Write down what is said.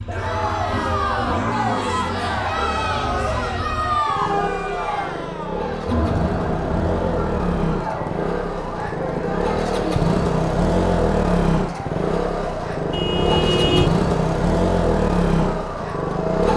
(no speech)